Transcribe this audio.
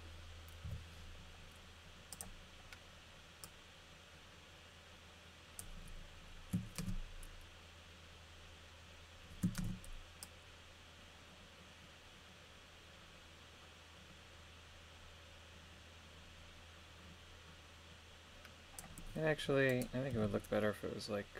Actually, I think it would look better if it was like